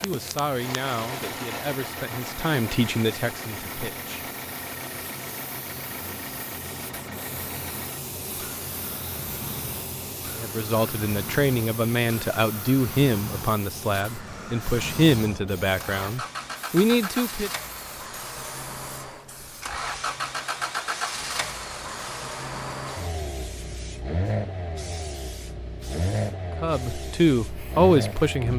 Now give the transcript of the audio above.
He was sorry now that he had ever spent his time teaching the Texan to pitch. It had resulted in the training of a man to outdo him upon the slab and push him into the background. We need 2 pitch. Cub, too, always pushing him.